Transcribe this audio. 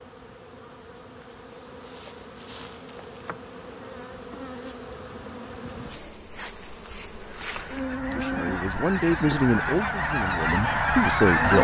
The story was one day visiting an old Brazilian woman who was very broke.